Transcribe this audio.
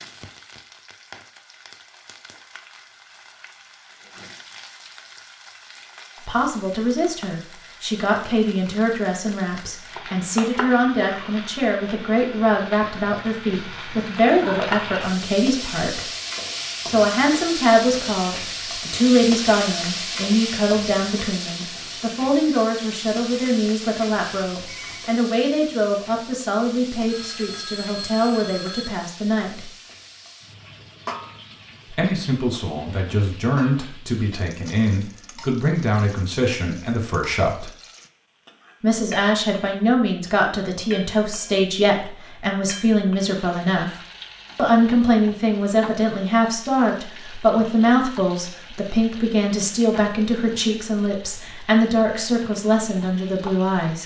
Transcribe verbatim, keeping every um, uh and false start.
Possible to resist her. She got Katie into her dress and wraps, and seated her on deck in a chair with a great rug wrapped about her feet, with very little effort on Katie's part. So a hansom cab was called. The two ladies got in, Amy cuddled down between them. The folding doors were shut over their knees like a lap robe, and away they drove up the solidly paved streets to the hotel where they were to pass the night. Any simple soul that just yearned to be taken in could bring down a concession at the first shot. Missus Ashe had by no means got to the tea and toast stage yet, and was feeling miserable enough. The uncomplaining thing was evidently half-starved, but with the mouthfuls, the pink began to steal back into her cheeks and lips, and the dark circles lessened under the blue eyes.